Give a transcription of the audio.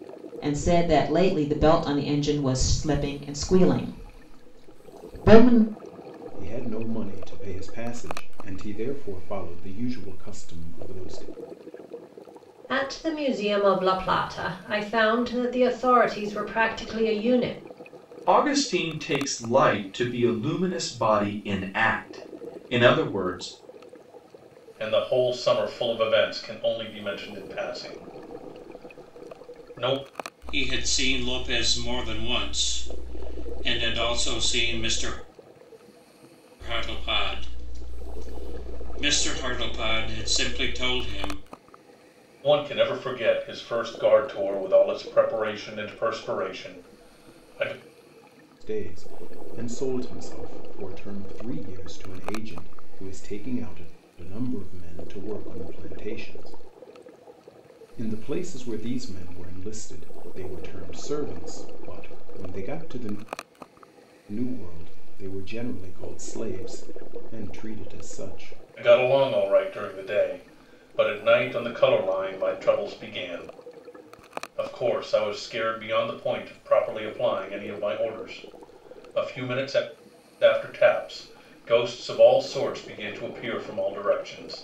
and said that lately the belt on the engine was slipping and squealing. Bowman... He had no money to pay his passage, and he therefore followed the usual custom of those days. At the Museum of La Plata, I found that the authorities were practically a unit. Augustine takes light to be a luminous body in act. In other words, and the whole summer full of events can only be mentioned in passing. Nope. He had seen Lopez more than once, and had also seen Mr. Hartelpod. Mr. Hartelpod had simply told him, one can never forget his first guard tour with all its preparation and perspiration. Days, and sold himself for a term of 3 years to an agent who was taking out a number of men to work on the plantations. In the places where these men were enlisted, they were termed servants, but when they got to the New World, they were generally called slaves, and treated as such. I got along all right during the day, but at night on the color line my troubles began. Of course, I was scared beyond the point of properly applying any of my orders. A few minutes after taps, ghosts of all sorts began to appear from all directions.